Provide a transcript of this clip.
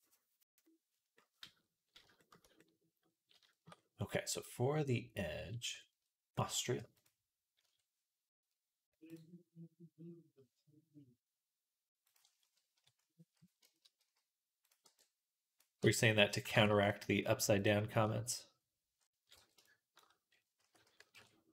Okay, so for the edge, Austria. Were you saying that to counteract the upside down comments?